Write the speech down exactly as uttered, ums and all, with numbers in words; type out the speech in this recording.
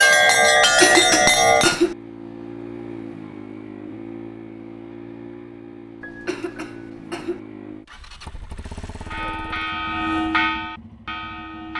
(no speech)